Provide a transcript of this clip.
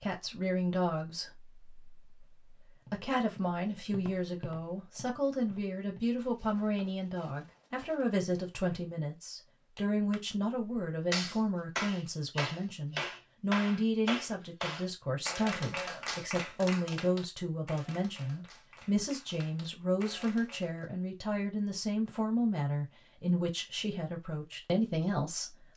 Cats Rearing Dogs. A cat of mine, a few years ago, suckled and reared a beautiful Pomeranian dog, after a visit of 20 minutes, during which not a word of any former occurrences was mentioned, nor indeed any subject of discourse started, except only those two above mentioned. Mrs. James rose from her chair and retired in the same formal manner in which she had approached anything else,